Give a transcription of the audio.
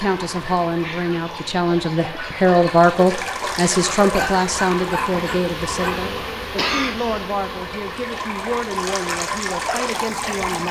Countess of Holland rang out the challenge of the Herald of Arkell as his trumpet blast sounded before the gate of the citadel. The King Lord of Arkell here giveth you word and warning that he will fight against you on the